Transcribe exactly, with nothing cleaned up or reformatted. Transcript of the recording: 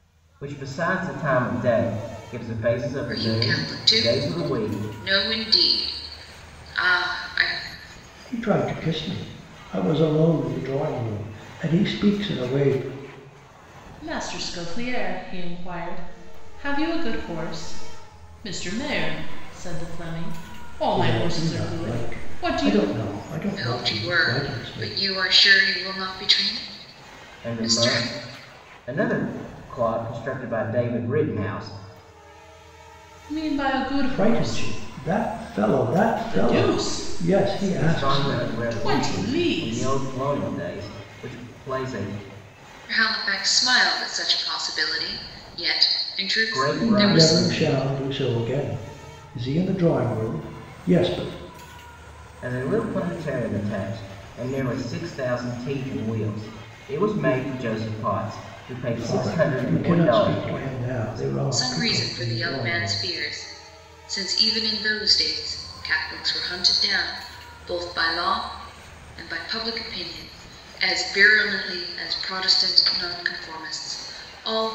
which besides the time of day, gives the phases of the moon, days of the week. No, indeed. Ah, I... He tried to kiss me. I was alone in the drawing room, and he speaks in a way. Master Scaufflaire, he inquired, have you a good horse? Mister Mayor, said the Fleming, all my horses are good. Like, what do you... I don't know. I don't know. I hoped you were, but you are sure you will not betray me? And the Mister Another clock constructed by David Rittenhouse. You mean by a good horse? That fellow, that fellow. The deuce! Yes, he asked me. Twenty leagues. In the old colonial days, which plays a... Halifax smiled at such a possibility, yet, in truth, there was... Never shall do so again. Is he in the drawing room? Yes, but... And a little planetarium attached, and nearly six thousand teeth and wheels. It was made for Joseph Potts, who paid six hundred and one dollars for it. Some reason for the young man's fears, since even in those days, Catholics were hunted down, both by law and by public opinion, as virulently as Protestant nonconformists, all